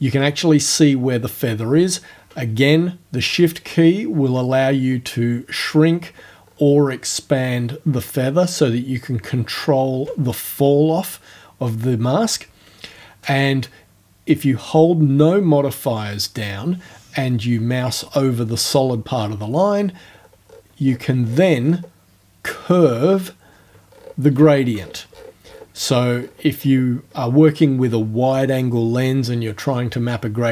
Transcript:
you can actually see where the feather is. Again, the Shift key will allow you to shrink or expand the feather so that you can control the fall off of the mask. And if you hold no modifiers down and you mouse over the solid part of the line, you can then curve the gradient. So if you are working with a wide angle lens and you're trying to map a gradient